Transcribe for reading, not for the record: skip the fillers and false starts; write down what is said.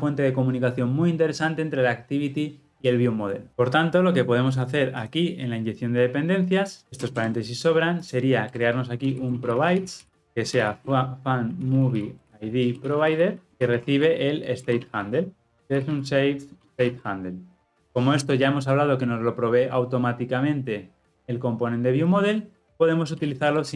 fuente de comunicación muy interesante entre la activity y el view model. Por tanto, lo que podemos hacer aquí en la inyección de dependencias, estos paréntesis sobran, sería crearnos aquí un provides que sea fan movie id provider que recibe el state handle, que es un save state handle. Como esto ya hemos hablado que nos lo provee automáticamente el componente de view model, podemos utilizarlo